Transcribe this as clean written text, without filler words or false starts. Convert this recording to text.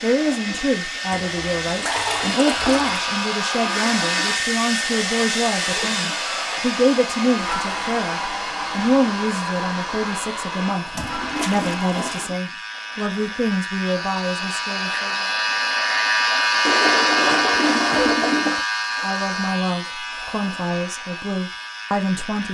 There is, in truth, added the wheelwright, an old calash under the shed yonder, which belongs to a bourgeois of the town, who gave it to me to take care of, and he only uses it on the 36th of the month. Never, that is to say. Lovely things we will buy as we stroll forward. I love my love. Cornflowers are blue. 5 and 20.